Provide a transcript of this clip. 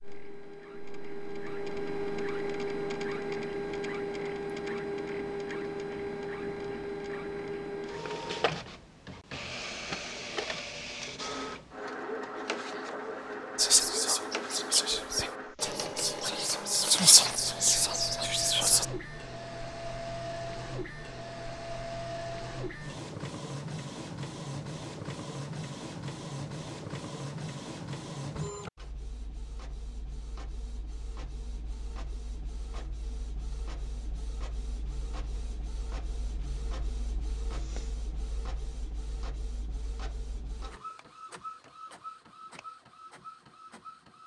(no speech)